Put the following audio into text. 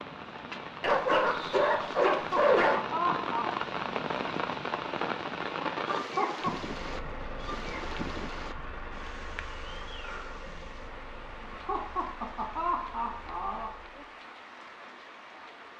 (no speech)